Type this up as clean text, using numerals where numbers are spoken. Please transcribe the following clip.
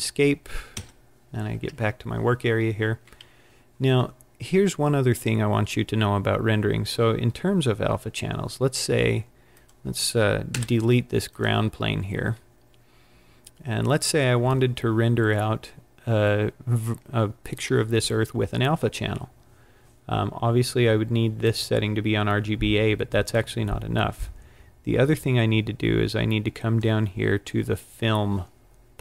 escape, and I get back to my work area here. Now, here's one other thing I want you to know about rendering. So in terms of alpha channels, let's delete this ground plane here. And let's say I wanted to render out a picture of this Earth with an alpha channel. Obviously I would need this setting to be on RGBA, but that's actually not enough. The other thing I need to do is I need to come down here to the film